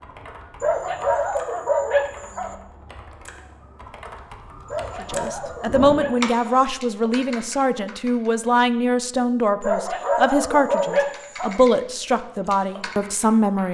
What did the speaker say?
At the moment when Gavroche was relieving a sergeant who was lying near a stone doorpost of his cartridges, a bullet struck the body of some memory